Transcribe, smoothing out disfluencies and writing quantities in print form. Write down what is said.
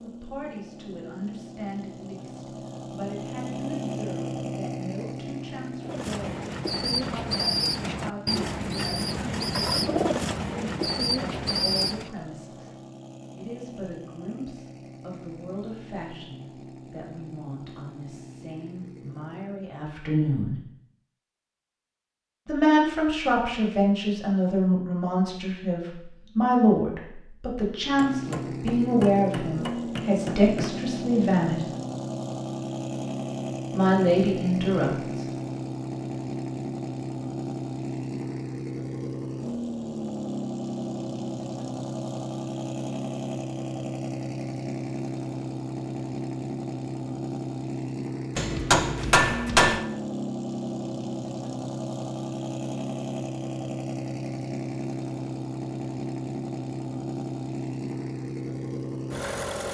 parties to it understand at least, but it has been observed that no two chancellor laws could operate without the all the premises. It is but a glimpse of the world of fashion that we want on this same miry afternoon. The man from Shropshire ventures another remonstrative, "My lord," but the Chancellor, being aware of him, has dexterously vanished. My lady interrupts.